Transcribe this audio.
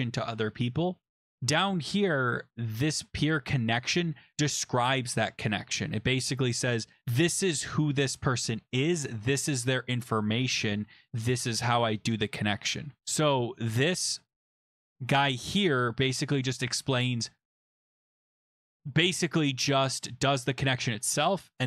to other people. Down here, this peer connection describes that connection. It basically says, this is who this person is. This is their information. This is how I do the connection. So this guy here basically just explains, basically just does the connection itself. And